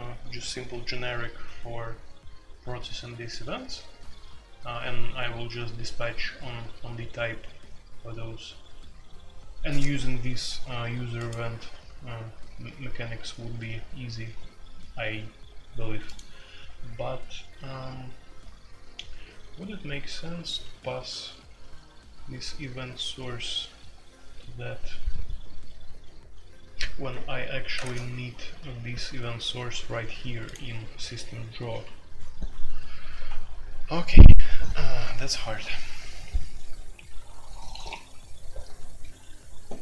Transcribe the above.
just simple generic for processing these events, and I will just dispatch on the type for those. And using this user event mechanics would be easy, I believe. But would it make sense to pass this event source that when I actually need this event source right here in system draw? Okay, that's hard.